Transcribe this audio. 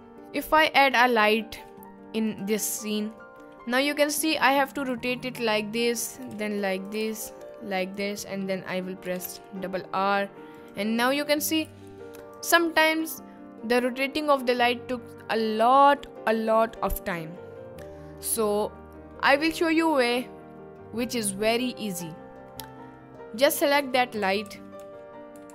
If I add a light in this scene, now you can see I have to rotate it like this, then like this, and then I will press double R, and now you can see sometimes the rotating of the light took a lot of time. So I will show you a way which is very easy. Just select that light